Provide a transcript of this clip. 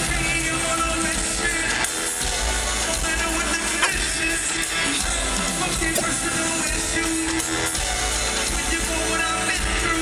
(no speech)